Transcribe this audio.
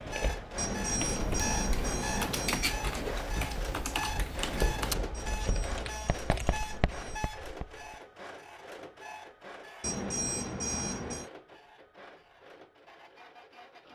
(no speech)